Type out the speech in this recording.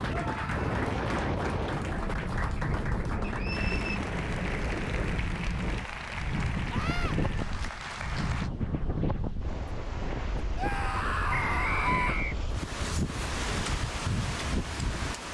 (no speech)